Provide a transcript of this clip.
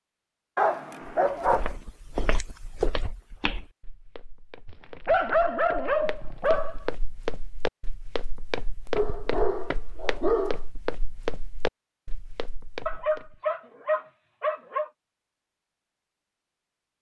(no speech)